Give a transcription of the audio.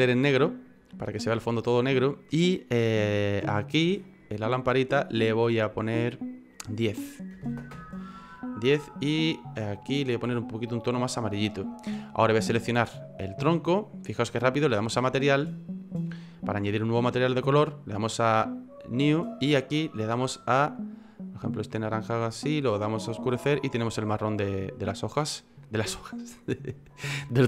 en negro, para que se vea el fondo todo negro. Y aquí, en la lamparita, le voy a poner 10. 10 y aquí le voy a poner un poquito un tono más amarillito. Ahora voy a seleccionar el tronco. Fijaos que rápido, le damos a material. Para añadir un nuevo material de color, le damos a New y aquí le damos a, por ejemplo, este naranja así, lo damos a oscurecer y tenemos el marrón de las hojas. De las hojas del